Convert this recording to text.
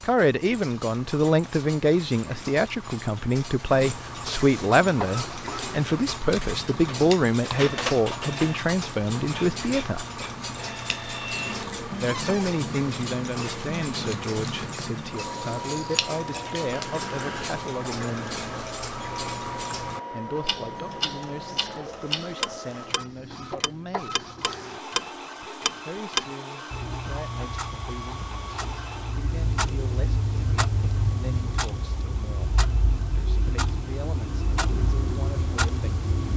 Curry had even gone to the length of engaging a theatrical company to play Sweet Lavender, and for this purpose the big ballroom at Hayward Hall had been transformed into a theatre. "There are so many things you don't understand, Sir George," said T.X. tardily, "that I despair of ever cataloguing them. Endorsed by doctors and nurses as the most sanitary nursing bottle made." Harry's fears of the dry-aged coffee were answered. He began to feel less uneasy, and then he talked still more. Lucy begged for the elements, and it was a wonderfully effective